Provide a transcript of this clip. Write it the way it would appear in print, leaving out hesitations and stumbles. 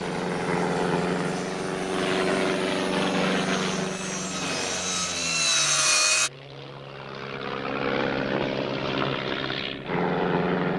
(no speech)